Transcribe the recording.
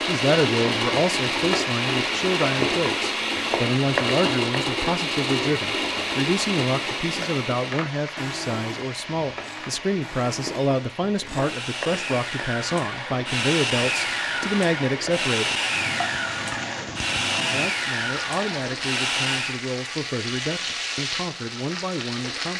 These latter builds were also face-lined with chilled iron plates, but unlike the larger ones, were positively driven, reducing the rock to pieces of about 1/2 inch size or smaller. The screening process allowed the finest part of the crushed rock to pass on, by conveyor belts, to the magnetic separator. That matter automatically returned to the rolls for further reduction, and conquered one by one the